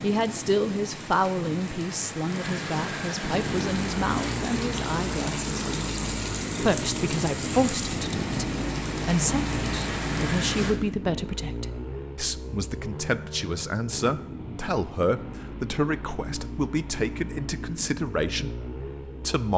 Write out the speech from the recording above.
He had still his fowling piece slung at his back, his pipe was in his mouth, and his eye glasses on. First, because I forced him to do it, and second, because she would be the better protected. This was the contemptuous answer. Tell her that her request will be taken into consideration tomorrow.